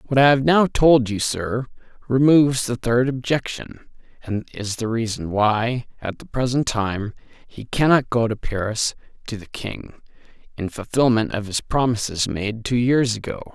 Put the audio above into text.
What I have now told you, sir, removes the third objection, and is the reason why, at the present time, he cannot go to Paris to the king, in fulfillment of his promises made 2 years ago.